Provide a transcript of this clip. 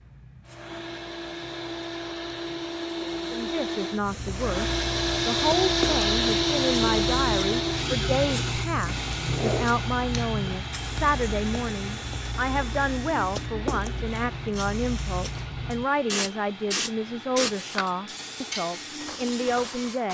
And this is not the worst. The whole thing has been in my diary for days past without my knowing it. Saturday morning. I have done well for once in acting on impulse and writing as I did to Mrs. Oldershaw. Insult in the open day.